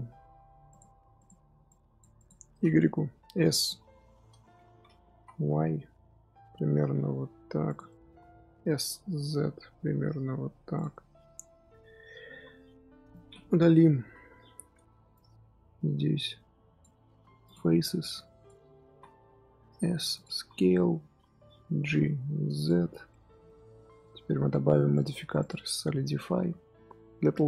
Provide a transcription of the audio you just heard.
Y, S, Y примерно вот так, S, Z примерно вот так. Удалим здесь faces, S, scale, G, Z. Теперь мы добавим модификатор Solidify.